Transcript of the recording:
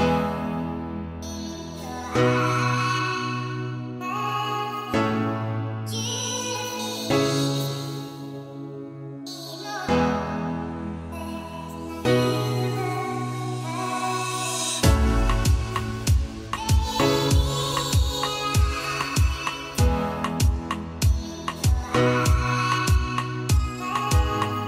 (no speech)